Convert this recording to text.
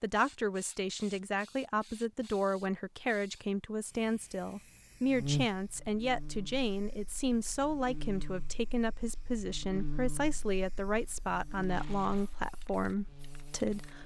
The doctor was stationed exactly opposite the door when her carriage came to a standstill. Mere chance, and yet to Jane it seemed so like him to have taken up his position precisely at the right spot on that long platform.